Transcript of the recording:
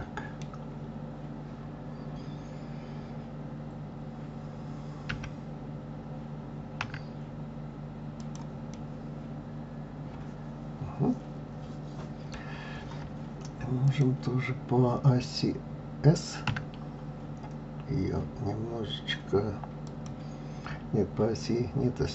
Можем тоже по оси S ее немножечко, нет, по оси, нет,